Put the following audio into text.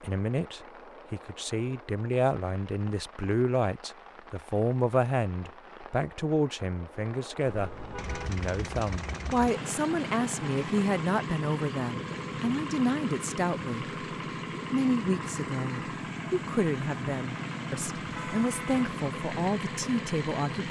In a minute, he could see, dimly outlined in this blue light, the form of a hand, back towards him, fingers together, and no thumb. Why, someone asked me if he had not been over them, and I denied it stoutly. Many weeks ago, he couldn't have been, and was thankful for all the tea table occupations